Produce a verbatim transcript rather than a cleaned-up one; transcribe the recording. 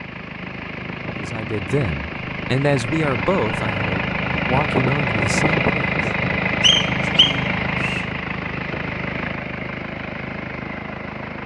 as I did then, and as we are both, I hope, walking on to the same place.